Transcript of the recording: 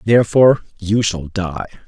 Therefore you shall die.